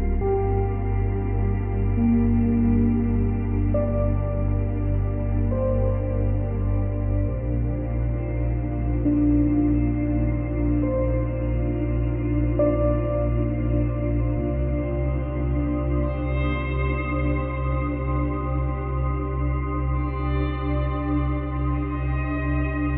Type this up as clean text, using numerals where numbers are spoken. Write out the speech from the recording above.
(no speech)